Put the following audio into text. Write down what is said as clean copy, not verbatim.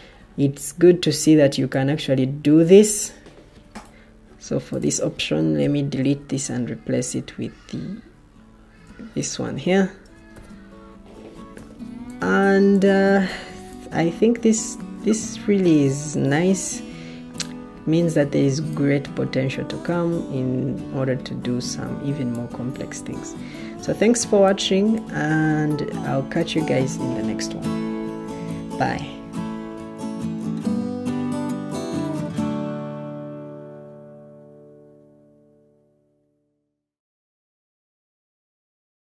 It's good to see that you can actually do this. So for this option, let me delete this and replace it with this one here. And I think this really is nice. Means that there is great potential to come in order to do some even more complex things. So thanks for watching, and I'll catch you guys in the next one. Bye.